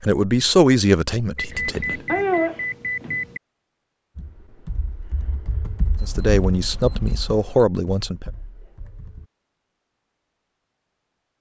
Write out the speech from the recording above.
And it would be so easy of attainment, he continued. Since the day when you snubbed me so horribly once in Paris.